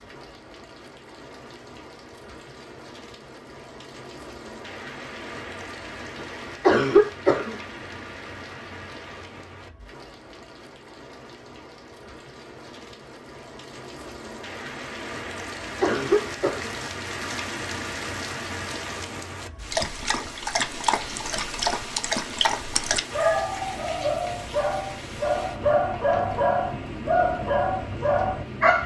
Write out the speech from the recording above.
(no speech)